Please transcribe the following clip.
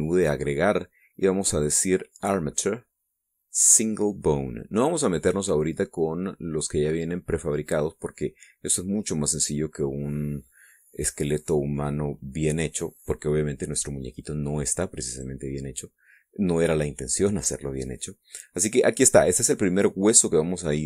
de agregar y vamos a decir armature single bone. No vamos a meternos ahorita con los que ya vienen prefabricados porque eso es mucho más sencillo que un esqueleto humano bien hecho, porque obviamente nuestro muñequito no está precisamente bien hecho. No era la intención hacerlo bien hecho. Así que aquí está, este es el primer hueso que vamos a ir